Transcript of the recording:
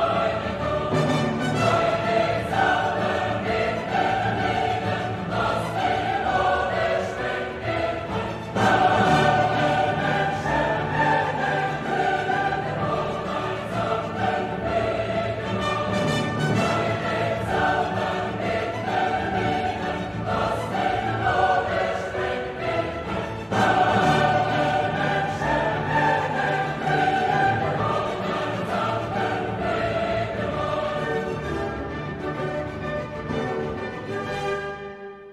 (no speech)